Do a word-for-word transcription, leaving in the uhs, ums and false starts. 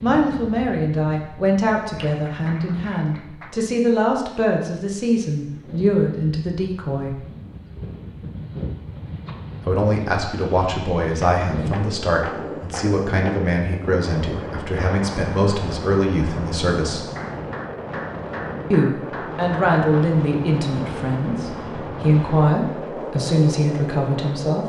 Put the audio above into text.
My little Mary and I went out together hand in hand to see the last birds of the season lured into the decoy. I would only ask you to watch a boy as I have from the start and see what kind of a man he grows into after having spent most of his early youth in the service. You and Randall Lindley intimate friends? He inquired, as soon as he had recovered himself.